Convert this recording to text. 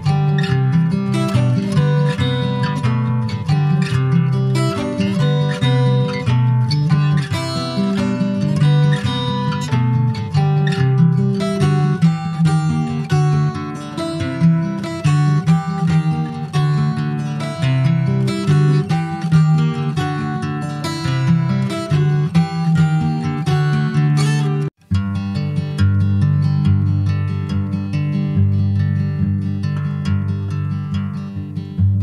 (no speech)